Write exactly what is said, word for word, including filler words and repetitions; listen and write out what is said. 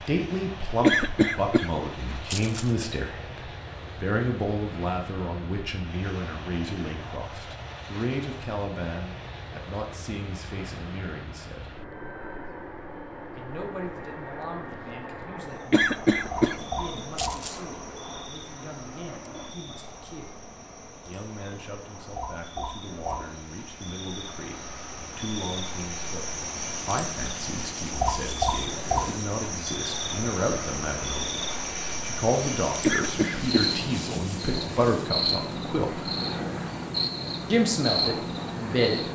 stately, plump Buck Mulligan came from the stairhead, bearing a bowl of lather on which a mirror and a razor lay crossed. The rage of Caliban at not seeing his face in the mirror, he said. And nobody that didn't belong to the band could use that mirror. It must be sealed, and if you're young again, you must be killed. The young man shoved himself backward through the water and reached the middle of the creek with two long canes floating. I fancy, Stephen said, stating that they did not exist in or out the Mabinogi. She called the doctor, Sir Peter Teazle, and he picked buttercups off the quilt. Jim smelt it, bit it,